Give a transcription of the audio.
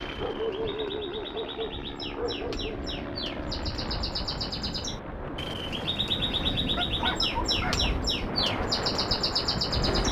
(no speech)